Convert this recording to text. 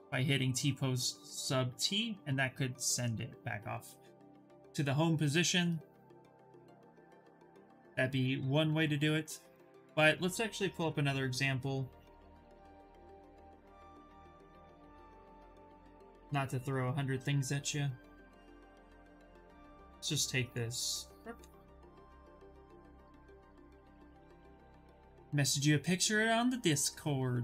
by hitting T-pose sub T, and that could send it back off to the home position. That'd be one way to do it. But let's actually pull up another example. Not to throw 100 things at you. Let's just take this. Message you a picture on the Discord.